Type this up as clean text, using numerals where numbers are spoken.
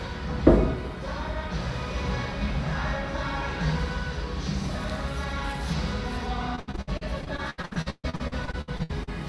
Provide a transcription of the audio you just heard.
(no speech)